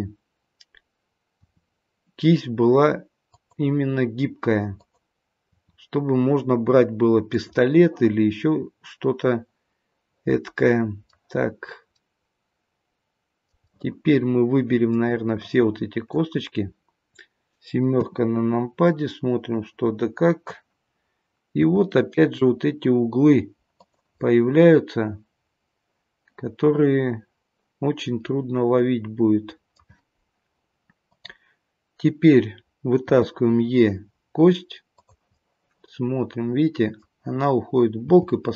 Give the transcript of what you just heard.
кисть была именно гибкая, чтобы можно брать было пистолет или еще что-то эткое. Так, теперь мы выберем, наверное, все вот эти косточки. 7 на нампаде, смотрим что да как. И вот опять же вот эти углы появляются, которые очень трудно ловить будет. Теперь вытаскиваем Е кость. Смотрим, видите, она уходит в бок и